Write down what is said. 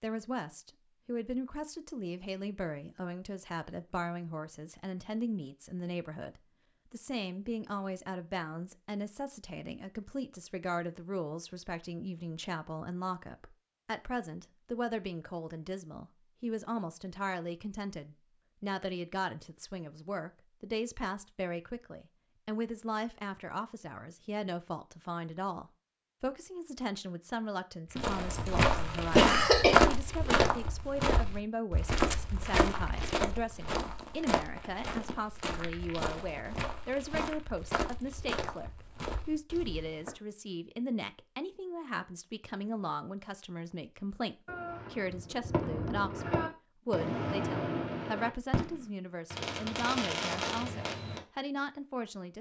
There was West, who had been requested to leave Haileybury owing to his habit of borrowing horses and attending meets in the neighborhood, the same being always out of bounds and necessitating a complete disregard of the rules respecting evening chapel and lock-up. At present, the weather being cold and dismal, he was almost entirely contented. Now that he had got into the swing of his work, the days passed very quickly, and with his life after office hours he had no fault to find at all. Focusing his attention with some reluctance upon this blot on the horizon, he discovered that the exploiter of rainbow waistcoats and satin ties was addressing him. In America, as possibly you are aware, there is a regular post of mistake clerk, whose duty it is to receive in the neck anything that happens to be coming along when customers make complaint. Curatus Chestnut at Oxford would, they tell him, have represented his university in the Dominoes match also, had he not unfortunately